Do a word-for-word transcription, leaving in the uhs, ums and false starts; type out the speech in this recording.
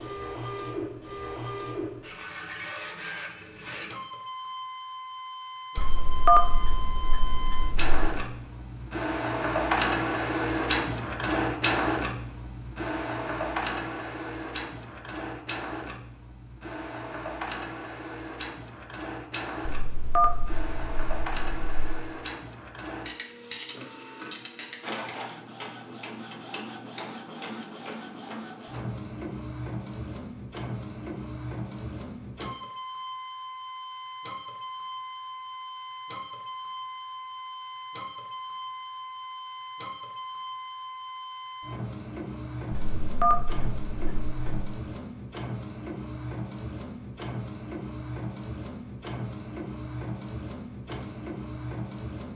(no speech)